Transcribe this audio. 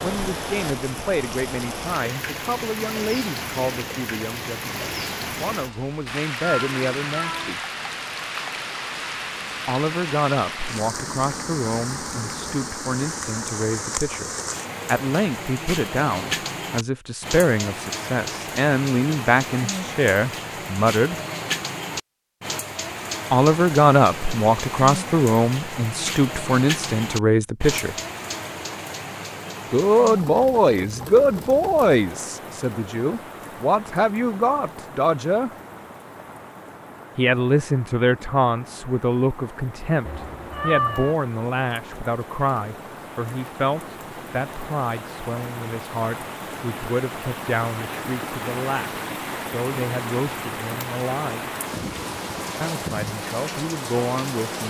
When this game had been played a great many times, a couple of young ladies called to see the young gentleman, one of whom was named Bed and the other Nancy. Oliver got up, walked across the room, and stooped for an instant to raise the pitcher. At length he put it down, as if despairing of success, and, leaning back in his chair, muttered. Oliver got up, walked across the room, and stooped for an instant to raise the pitcher. "Good boys, said the Jew. "What have you got, Dodger?" He had listened to their taunts with a look of contempt. He had borne the lash without a cry, for he felt that pride swelling in his heart which would have kept down the shriek to the last, though they had roasted him alive. Satisfied himself, he would go on with